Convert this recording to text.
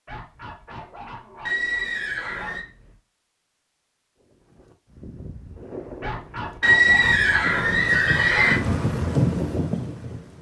(no speech)